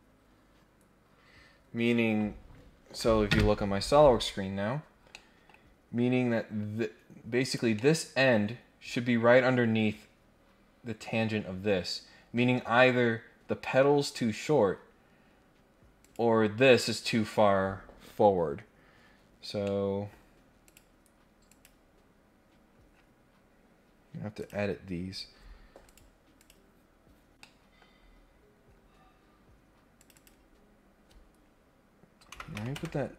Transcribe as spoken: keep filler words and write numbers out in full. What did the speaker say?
Meaning, so if you look on my SOLIDWORKS screen now, meaning that th basically this end should be right underneath the tangent of this, meaning either the pedal's too short or this is too far forward. So I have to edit these. Let me put that